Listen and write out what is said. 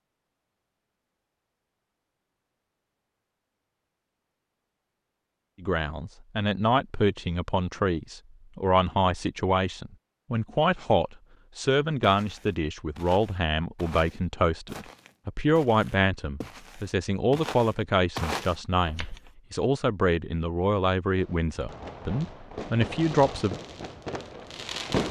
grounds and at night perching upon trees or on high situation. When quite hot, serve and garnish the dish with rolled ham or bacon toasted. A pure white bantam, possessing all the qualifications just named, is also bred in the Royal Aviary at Windsor, and a few drops of